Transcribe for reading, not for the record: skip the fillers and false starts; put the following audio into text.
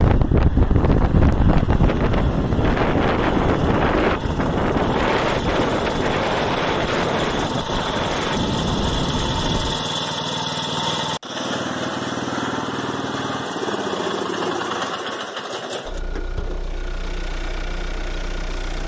(no speech)